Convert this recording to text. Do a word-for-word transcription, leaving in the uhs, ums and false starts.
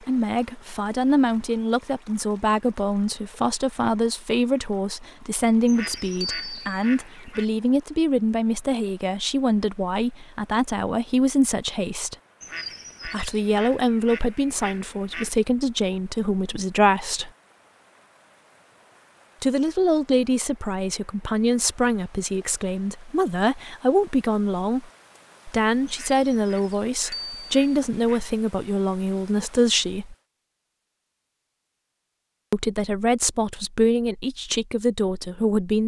And Meg, far down the mountain, looked up and saw Bag o' Bones, her foster father's favourite horse, descending with speed, and, believing it to be ridden by Mister Hager, she wondered why, at that hour, he was in such haste. After the yellow envelope had been signed for, it was taken to Jane, to whom it was addressed. To the little old lady's surprise, her companion sprang up as he exclaimed, "Mother, I won't be gone long." "Dan," she said in a low voice, "Jane doesn't know a thing about your long illness, does she?" Noted that a red spot was burning in each cheek of the daughter who had been